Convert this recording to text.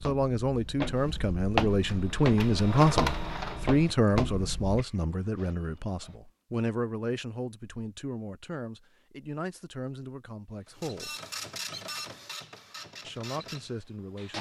So long as only 2 terms come in, the relation between is impossible. 3 terms are the smallest number that render it possible. Whenever a relation holds between 2 or more terms, it unites the terms into a complex whole. It shall not consist in relations